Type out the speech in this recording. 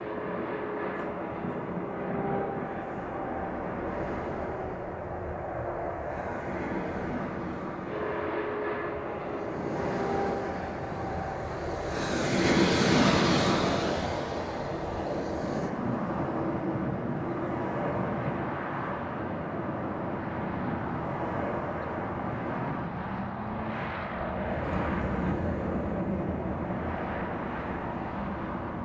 (no speech)